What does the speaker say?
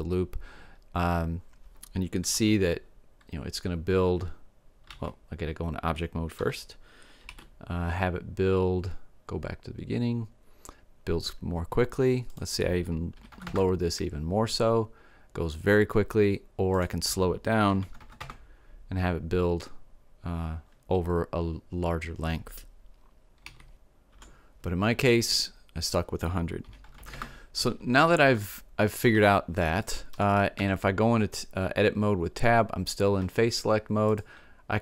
loop, and you can see that it's going to build. Well, I got to go into object mode first. Have it build. Go back to the beginning. Builds more quickly. Let's say I even lower this even more so. Goes very quickly, or I can slow it down and have it build over a larger length. But in my case, I stuck with 100. So now that I've figured out that, and if I go into edit mode with tab, I'm still in face select mode. I